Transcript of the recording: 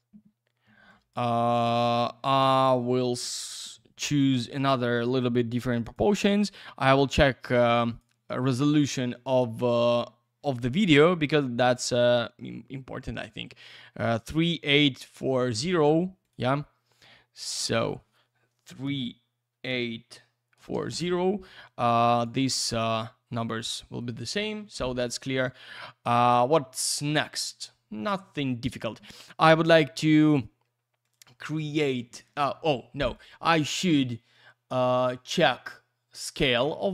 I will choose another little bit different proportions. I will check a resolution of the video, because that's important, I think. 3840, yeah. So 3840. These numbers will be the same, so that's clear. What's next? Nothing difficult. I would like to create. I should check scale of